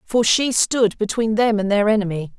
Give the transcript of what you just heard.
for she stood between them and their enemy.